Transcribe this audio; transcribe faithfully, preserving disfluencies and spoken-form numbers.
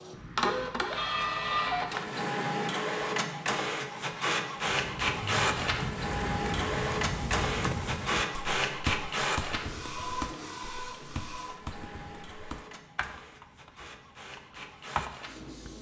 (no speech)